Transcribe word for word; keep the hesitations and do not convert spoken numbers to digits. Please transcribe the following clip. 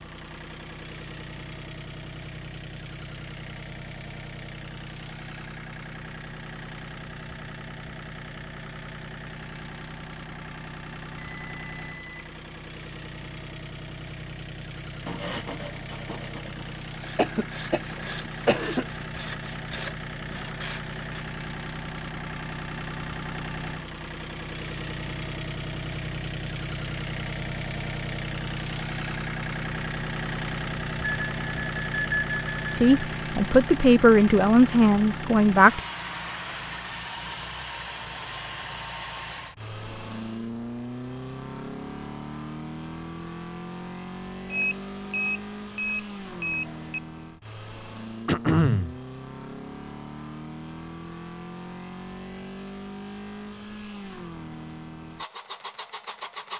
See? I put the paper into Ellen's hands, going back.